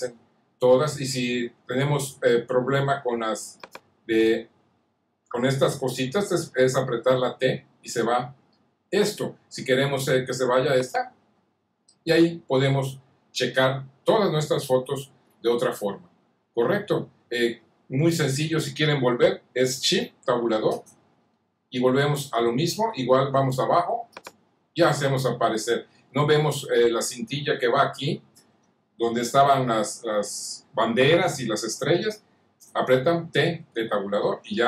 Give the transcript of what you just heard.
todas, y si tenemos problema con estas cositas, es apretar la T y se va esto. Si queremos que se vaya esta, y ahí podemos checar todas nuestras fotos de otra forma. ¿Correcto? Muy sencillo. Si quieren volver, es Shift, tabulador, y volvemos a lo mismo. Igual vamos abajo, ya hacemos aparecer. No vemos la cintilla que va aquí, donde estaban las banderas y las estrellas. Apretan T de tabulador y ya